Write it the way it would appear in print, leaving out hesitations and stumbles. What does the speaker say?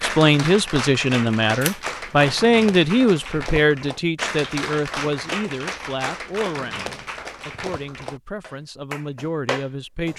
explained his position in the matter by saying that he was prepared to teach that the earth was either flat or round, according to the preference of a majority of his patrons.